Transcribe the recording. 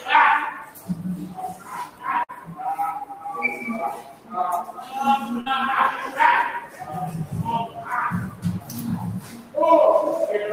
(no speech)